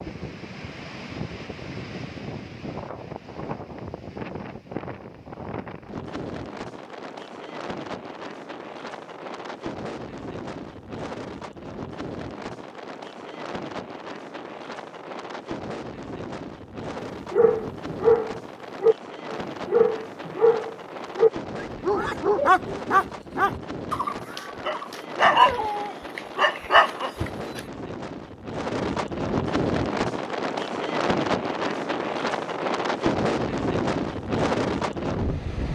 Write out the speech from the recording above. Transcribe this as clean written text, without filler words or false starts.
(no speech)